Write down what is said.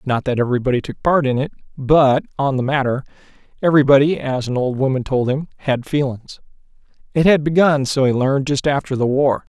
Not that everybody took part in it, but on the matter, everybody, as an old woman told him, had feelings. It had begun, so he learned, just after the war.